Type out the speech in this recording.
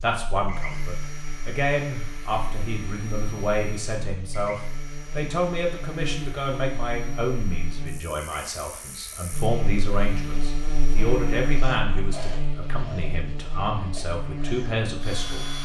That's one comfort. Again, after he'd ridden a little way, he said to himself, "They told me at the commission to go and make my own means of enjoying myself and form these arrangements." He ordered every man who was to accompany him to arm himself with 2 pairs of pistols.